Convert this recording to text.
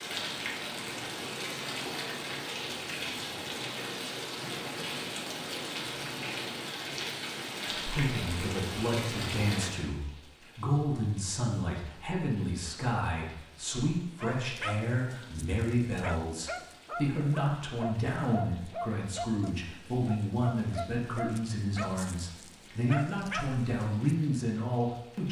Freedom for the blood to dance to. Golden sunlight, heavenly sky, sweet fresh air, merry bells. They are not torn down, cried Scrooge, folding one of his bed curtains in his arms. They are not torn down, rings and all.